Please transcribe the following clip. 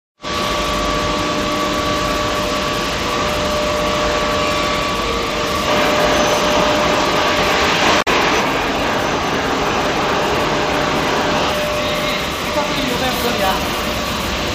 (no speech)